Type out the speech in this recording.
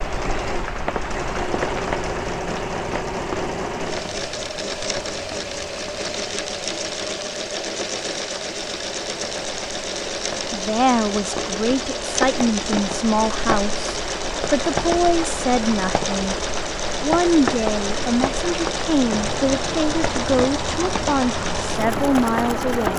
There was great excitement in the small house, but the boys said nothing. One day a messenger came for the tailor to go to a farm several miles away.